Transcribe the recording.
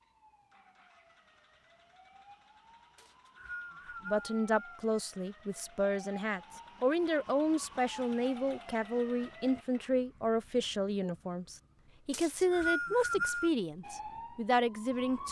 buttoned up closely with spurs and hats, or in their own special naval, cavalry, infantry, or official uniforms. He considered it most expedient, without exhibiting